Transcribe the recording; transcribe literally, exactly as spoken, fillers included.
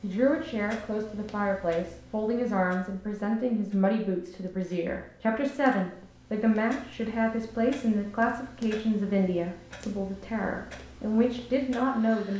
He drew a chair close to the fireplace, folding his arms and presenting his muddy boots to the brazier. Chapter seven. The Gemach should have his place in the classifications of India, possible to terror, and which did not know the